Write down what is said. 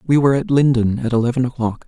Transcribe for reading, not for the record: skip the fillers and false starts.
We were at Linden at 11 o'clock.